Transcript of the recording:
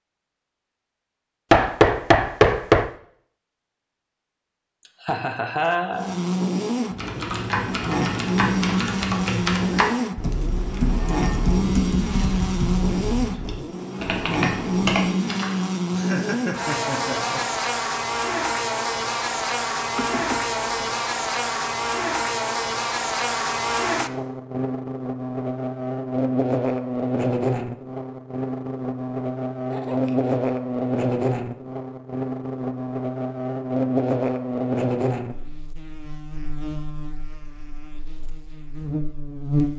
Ha ha ha ha.